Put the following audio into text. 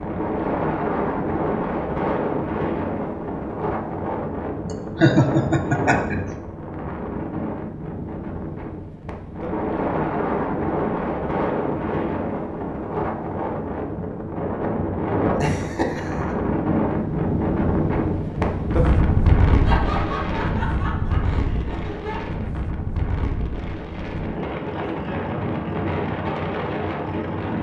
(no speech)